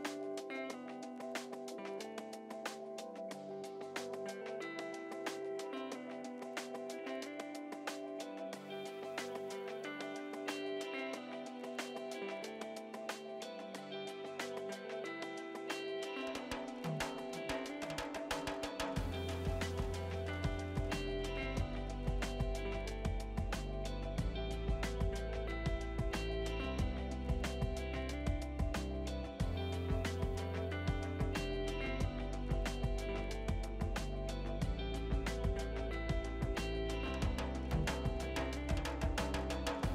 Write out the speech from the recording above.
(no speech)